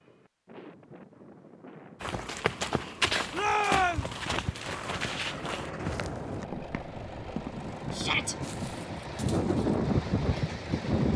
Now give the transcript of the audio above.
Shit!